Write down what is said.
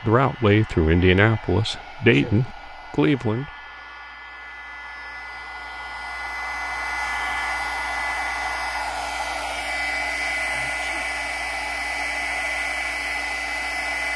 The route lay through Indianapolis, Dayton, Cleveland,